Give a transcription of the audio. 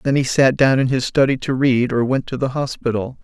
Then he sat down in his study to read or went to the hospital.